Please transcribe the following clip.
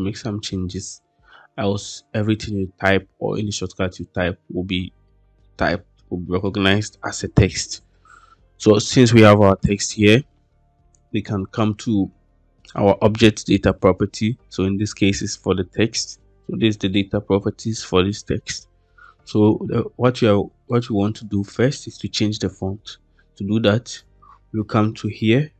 make some changes, else everything you type or any shortcut you type will be recognized as a text. So since we have our text here, we can come to our object data property. So in this case is for the text. So this is the data properties for this text. So what you want to do first is to change the font. To do that, you come to here